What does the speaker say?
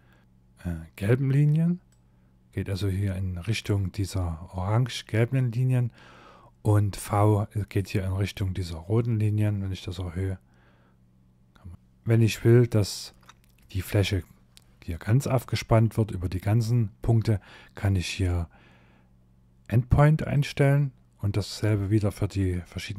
gelben Linien. Geht also hier in Richtung dieser orange-gelben Linien. Und V geht hier in Richtung dieser roten Linien, wenn ich das erhöhe. Wenn ich will, dass die Fläche hier ganz aufgespannt wird über die ganzen Punkte, kann ich hier Endpoint einstellen und dasselbe wieder für die verschiedenen